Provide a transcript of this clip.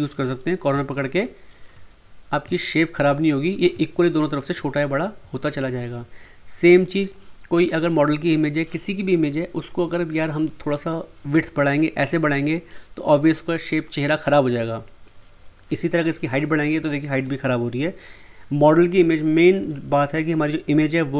Use कर सकते हैं, कॉर्नर पकड़ के, आपकी शेप ख़राब नहीं होगी, ये इक्वली दोनों तरफ से छोटा या बड़ा होता चला जाएगा। सेम चीज़ कोई अगर मॉडल की इमेज है, किसी की भी इमेज है, उसको अगर यार हम थोड़ा सा विड्थ बढ़ाएंगे, ऐसे बढ़ाएंगे तो ऑब्वियस का शेप चेहरा ख़राब हो जाएगा। इसी तरह इसकी हाइट बढ़ाएंगे तो देखिए हाइट भी ख़राब हो रही है। मॉडल की इमेज, मेन बात है कि हमारी जो इमेज है वो